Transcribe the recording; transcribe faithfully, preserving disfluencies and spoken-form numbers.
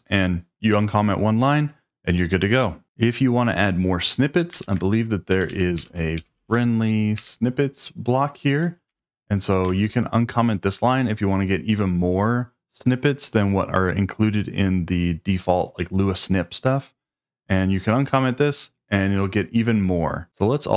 and you uncomment one line and you're good to go. If you want to add more snippets, I believe that there is a friendly snippets block here. And so you can uncomment this line if you want to get even more snippets than what are included in the default like Lua snip stuff. And you can uncomment this and it'll get even more. So let's